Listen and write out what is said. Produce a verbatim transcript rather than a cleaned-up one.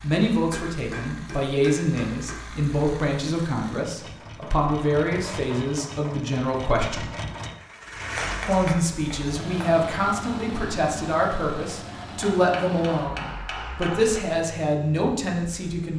Many votes were taken, by yeas and nays, in both branches of Congress, upon the various phases of the general question. Forms and speeches, we have constantly protested our purpose to let them alone, but this has had no tendency to convince